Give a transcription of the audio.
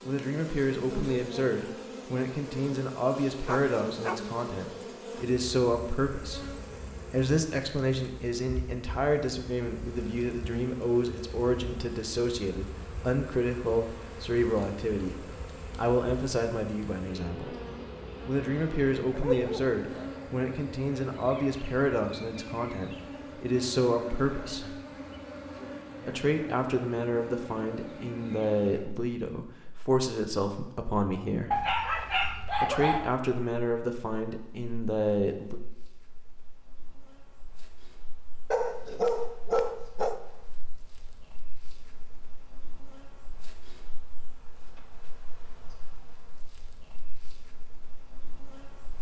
When a dream appears openly absurd, when it contains an obvious paradox in its content, it is so on purpose. As this explanation is in entire disagreement with the view that the dream owes its origin to dissociated, uncritical cerebral activity, I will emphasize my view by an example. When a dream appears openly absurd, when it contains an obvious paradox in its content, it is so on purpose. A trait after the manner of the find in the libido forces itself upon me here. A trait after the manner of the find in the...